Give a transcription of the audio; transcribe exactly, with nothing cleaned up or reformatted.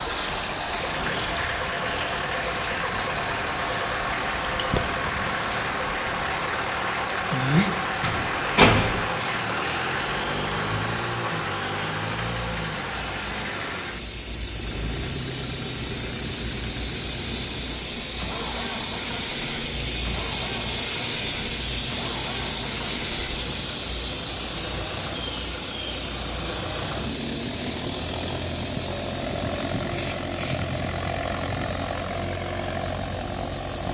(no speech)